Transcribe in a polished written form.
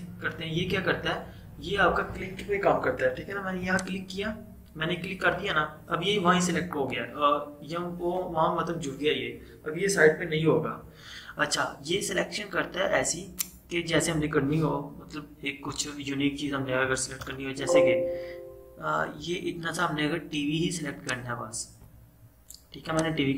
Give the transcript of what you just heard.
करते हैं, ये क्या करता है, ये आपका क्लिक पे काम करता है, ठीक है ना। मैंने यहाँ क्लिक किया, मैंने क्लिक कर दिया ना, अब ये वहीं सेलेक्ट हो गया, ये वो वहाँ मतलब जुड़ गया ये, अब ये साइड पे नहीं होगा। अच्छा, ये सिलेक्शन करता है ऐसी कि जैसे हमने करनी हो, मतलब एक कुछ यूनिक चीज़ हमने अगर सिलेक्ट करनी हो, जैसे कि ये इतना सा हमने अगर टीवी ही सिलेक्ट करना है बस, ठीक है। मैंने टीवी